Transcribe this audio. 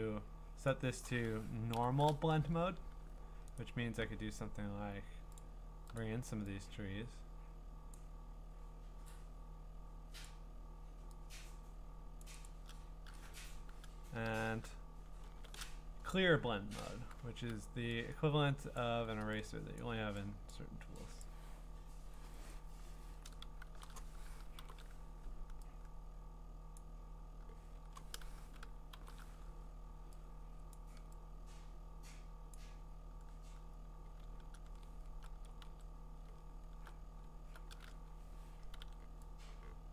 set this to normal blend mode, which means I could do something like bring in some of these trees. And clear blend mode, which is the equivalent of an eraser that you only have in certain tools.